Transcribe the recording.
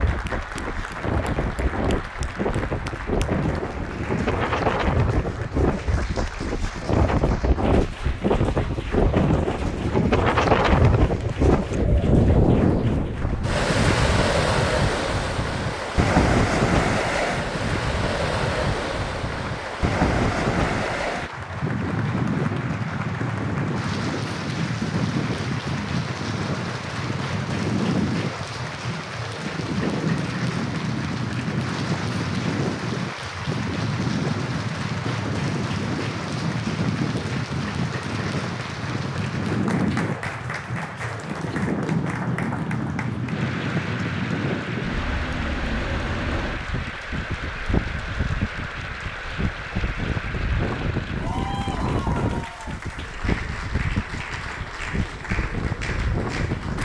(no speech)